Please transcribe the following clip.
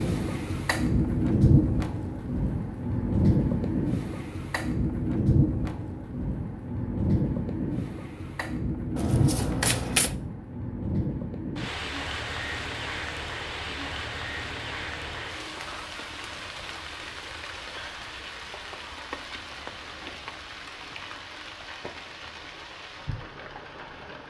(no speech)